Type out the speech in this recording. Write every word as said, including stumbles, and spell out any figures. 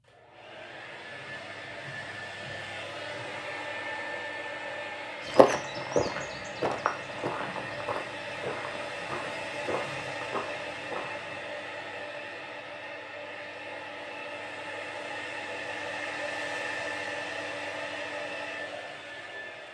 (no speech)